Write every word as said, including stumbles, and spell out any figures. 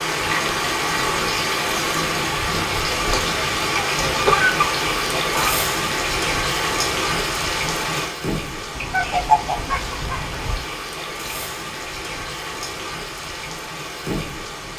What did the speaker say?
(no speech)